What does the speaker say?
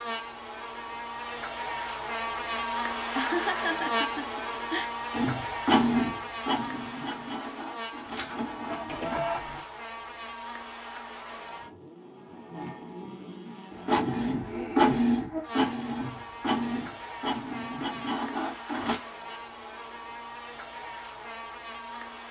(no speech)